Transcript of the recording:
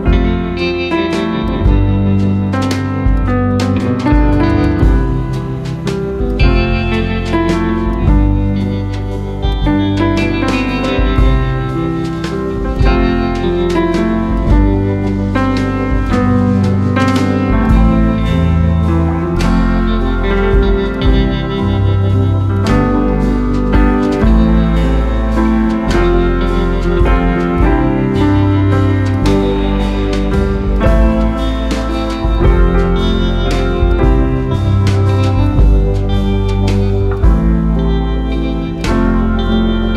(no speech)